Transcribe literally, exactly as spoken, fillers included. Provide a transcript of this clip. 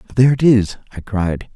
"There it is!" I cried.